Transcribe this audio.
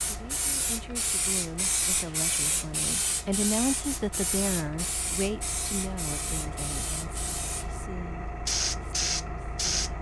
enters the room with a letter frame and announces that the bearer waits to know if there is any answer. Soon.